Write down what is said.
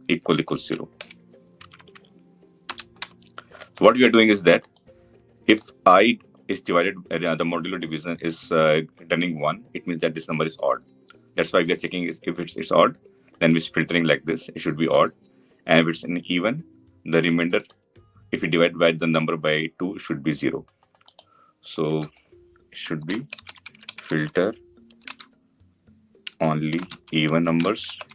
equal 0. So what we are doing is that if I is divided, the modulo division is returning 1, it means that this number is odd. That's why we are checking is if it's odd, then we're filtering like this. It should be odd. And if it's an even, the remainder, if you divide by the number by 2, should be 0. So it should be filter only even numbers